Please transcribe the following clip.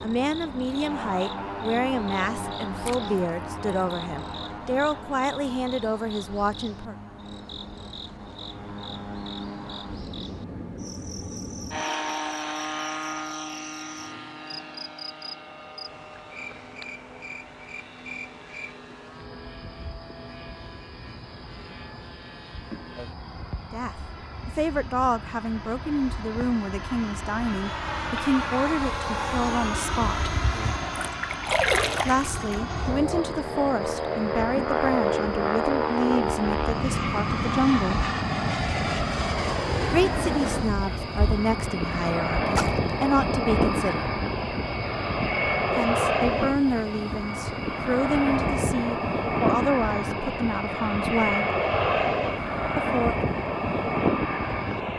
A man of medium height, wearing a mask and full beard, stood over him. Daryl quietly handed over his watch and purse. Death. The favorite dog, having broken into the room where the king was dining, the king ordered it to be killed on the spot. Lastly, he went into the forest and buried the branch under withered leaves in the thickest part of the jungle. Great city snobs are the next in hierarchy and ought to be considered. Hence, they burn their leavings, throw them into the sea, or otherwise put them out of harm's way. Before